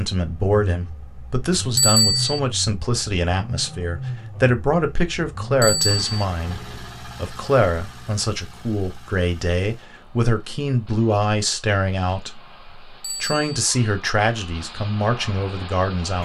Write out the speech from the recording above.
sentiment bored him, but this was done with so much simplicity and atmosphere that it brought a picture of Clara to his mind, of Clara on such a cool gray day, with her keen blue eyes staring out, trying to see her tragedies come marching over the gardens out.